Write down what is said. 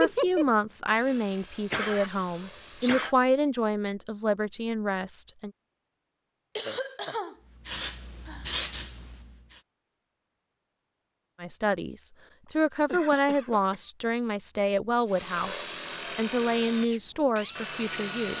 For a few months I remained peaceably at home, in the quiet enjoyment of liberty and rest, and my studies, to recover what I had lost during my stay at Wellwood House, and to lay in new stores for future use.